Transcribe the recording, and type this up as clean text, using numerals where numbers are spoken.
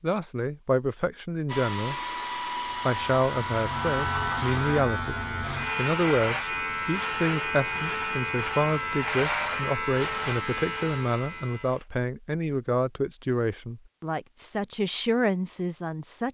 Lastly, by perfection in general, I shall, as I have said, mean reality. In other words, each thing's essence insofar as it exists and operates in a particular manner and without paying any regard to its duration. Like such assurances on such